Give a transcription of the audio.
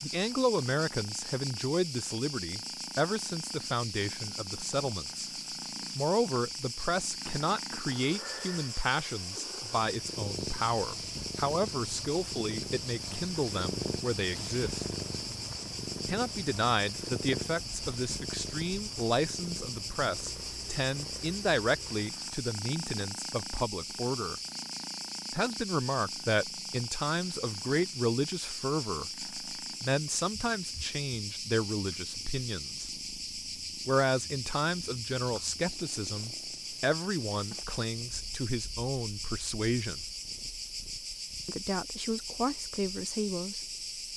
The Anglo-Americans have enjoyed this liberty ever since the foundation of the settlements. Moreover, the press cannot create human passions by its own power. However skillfully it may kindle them where they exist. It cannot be denied that the effects of this extreme license of the press tend indirectly to the maintenance of public order. It has been remarked that in times of great religious fervor, men sometimes change their religious opinions, whereas in times of general skepticism, everyone clings to his own persuasion. The doubt that she was quite as clever as he was.